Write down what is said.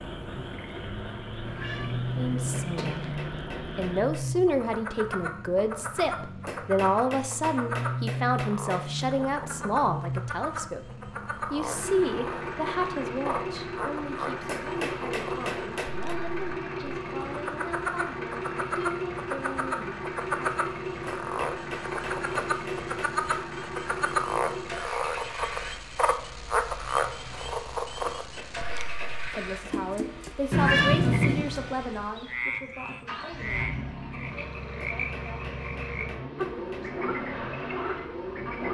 And no sooner had he taken a good sip than all of a sudden he found himself shutting out small like a telescope. You see, the Hatter's watch only keeps said Mrs. Howard. They saw the great cedars of Lebanon, which were brought from Lebanon.